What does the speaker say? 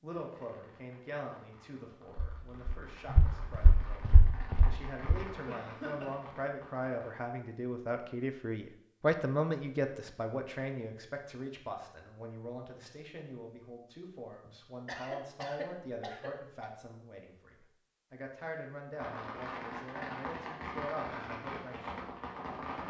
Little Clover came gallantly to the fore when the first shock surprised her mother, and she had relieved her mind of one long private cry over having to do without Katy for a year. "Write the moment you get this by what train you expect to reach Boston, and when you roll into the station you will behold 2 forms, one tall and stalwart, the other short and fatsome, waiting for you. I got tired and run down when Walter was there, and waited till you cleared off as I heard night fall."